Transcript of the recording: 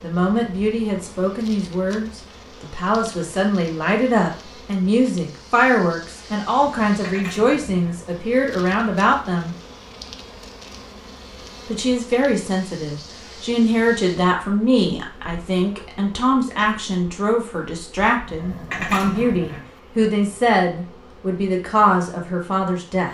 The moment Beauty had spoken these words, the palace was suddenly lighted up, and music, fireworks, and all kinds of rejoicings appeared around about them. But she is very sensitive. She inherited that from me, I think, and Tom's action drove her distracted upon Beauty, who they said would be the cause of her father's death.